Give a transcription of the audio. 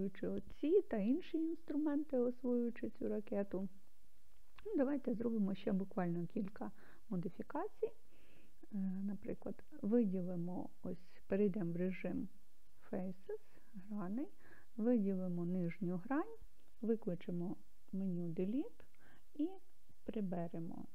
Оці та інші інструменти, освоюючи цю ракету. Давайте зробимо ще буквально кілька модифікацій. Наприклад, виділимо, перейдемо в режим Faces, грани, виділимо нижню грань, викличемо меню Delete і приберемо